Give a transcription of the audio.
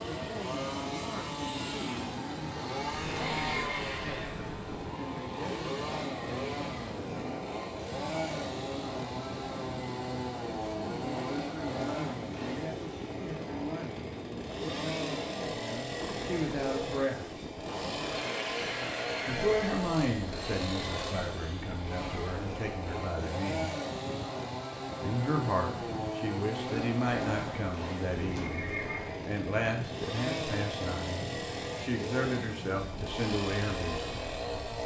She was out of breath. "Enjoy Hermione," said Mrs. Clavering, coming up to her and taking her by the hand. In her heart she wished that he might not come that evening. At last, at 9:30, she exerted herself to send away her visitor.